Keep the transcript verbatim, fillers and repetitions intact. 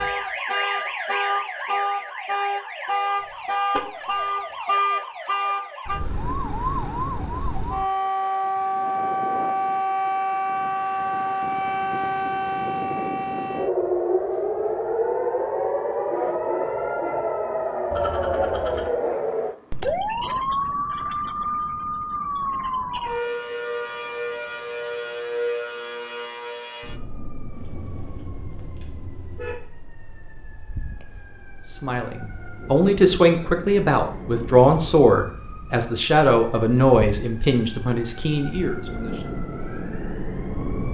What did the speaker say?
Smiling, only to swing quickly about with drawn sword as the shadow of a noise impinged upon his keen ears.